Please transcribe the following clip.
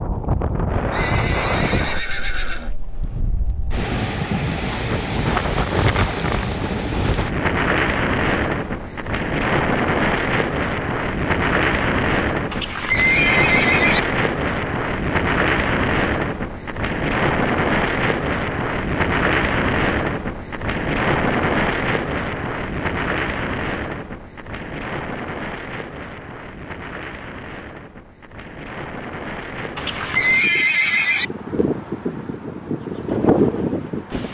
(no speech)